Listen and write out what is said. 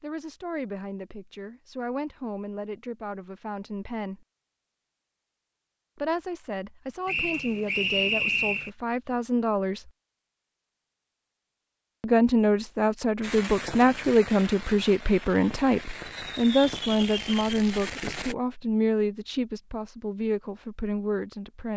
There was a story behind the picture, so I went home and let it drip out of a fountain pen. But as I said, I saw a painting the other day that was sold for $5,000. I've begun to notice the outside of their books naturally come to appreciate paper and type, and thus learned that the modern book is too often merely the cheapest possible vehicle for putting words into print.